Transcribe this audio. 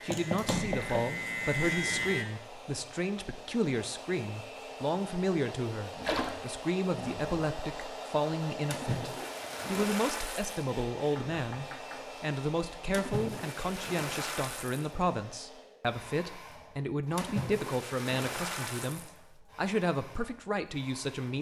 She did not see the fall, but heard his scream, the strange peculiar scream, long familiar to her, the scream of the epileptic falling in a fit. He was a most estimable old man, and the most careful and conscientious doctor in the province. Have a fit, and it would not be difficult for a man accustomed to them. I should have a perfect right to use such a means